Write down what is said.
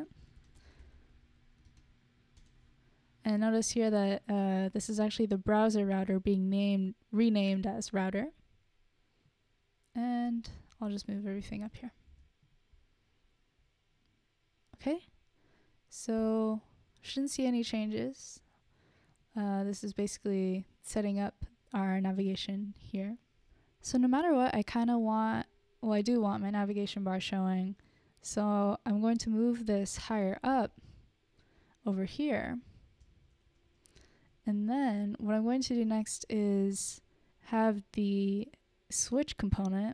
And notice here that this is actually the browser router being renamed as router. And I'll just move everything up here. Okay, so shouldn't see any changes. This is basically setting up our navigation here. So no matter what, I kind of want, well, I do want my navigation bar showing. So I'm going to move this higher up over here. And then what I'm going to do next is have the switch component